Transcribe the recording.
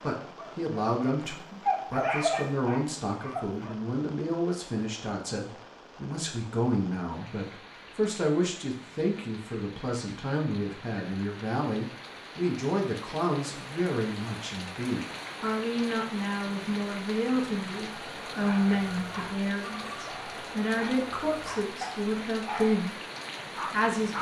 but he allowed them to breakfast from their own stock of food, and when the meal was finished, Dot said, "We must be going now, but first I wish to thank you for the pleasant time we have had in your valley. We enjoyed the clowns very much indeed." "Are we not now of more avail to you, O men of the air, than our dead corpses would have been?" As his